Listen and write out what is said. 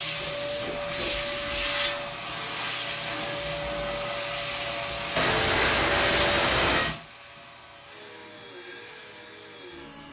(no speech)